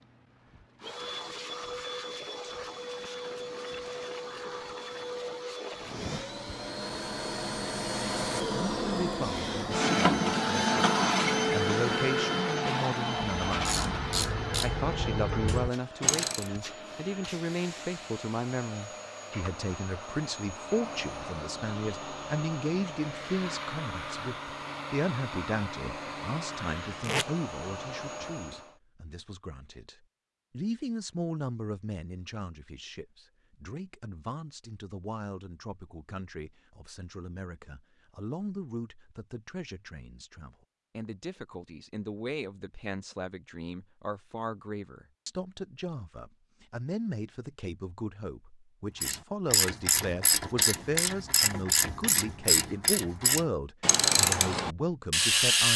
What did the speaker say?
I thought she loved me well enough to wait for me, and even to remain faithful to my memory. He had taken a princely fortune from the Spaniard and engaged in fierce combats with the unhappy Dante. Asked time to think over what he should choose, and this was granted. Leaving a small number of men in charge of his ships, Drake advanced into the wild and tropical country of Central America along the route that the treasure trains travel. And the difficulties in the way of the Pan-Slavic dream are far graver. Stopped at Java, and then made for the Cape of Good Hope, which his followers declared was the fairest and most goodly cape in all the world, and the most welcome to set eyes